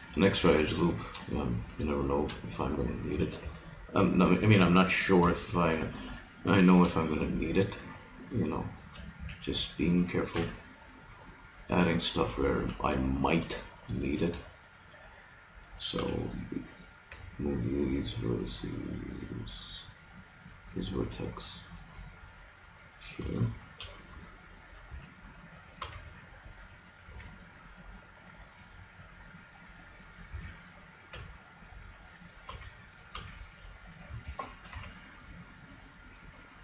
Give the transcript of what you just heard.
an X-ray edge loop. You never know if I'm going to need it. I mean, I'm not sure if I know if I'm going to need it. You know, just being careful, adding stuff where I might need it. So move these vertices, this vertex here.